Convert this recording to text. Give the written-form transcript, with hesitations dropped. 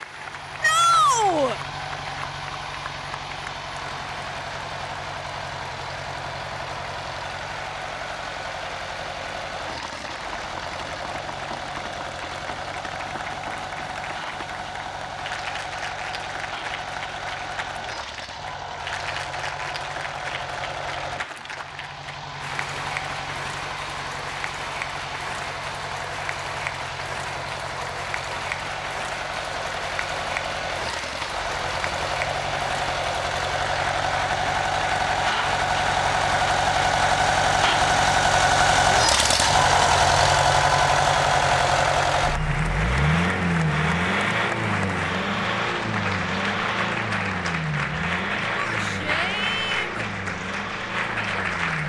No!